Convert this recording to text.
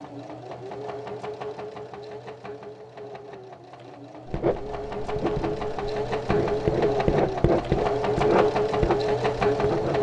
(no speech)